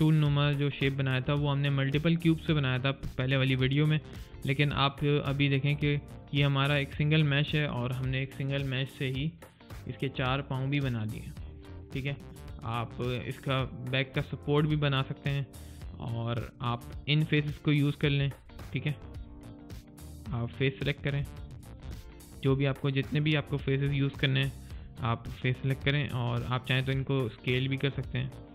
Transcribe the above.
Tool नुमा जो shape बनाया था वो हमने मल्टीपल क्यूब से बनाया था पहले वाली वीडियो में, लेकिन आप अभी देखें कि ये हमारा एक सिंगल मैश है और हमने एक सिंगल मैश से ही इसके 4 पाँव भी बना दिए। ठीक है, आप इसका बैक का सपोर्ट भी बना सकते हैं और आप इन फेसेस को यूज़ कर लें। ठीक है, आप फेस सेलेक्ट करें, जो भी आपको जितने भी आपको फेसेस यूज़ करने हैं आप फेस सेलेक्ट करें और आप चाहें तो इनको स्केल भी कर सकते हैं।